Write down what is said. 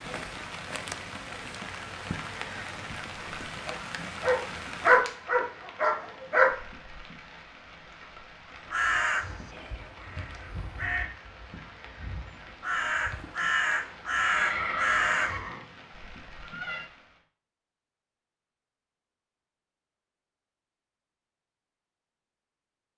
(no speech)